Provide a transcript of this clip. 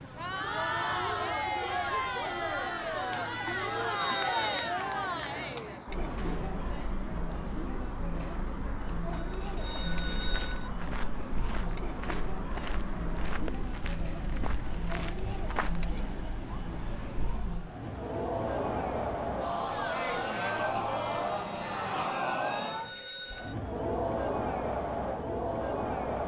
(no speech)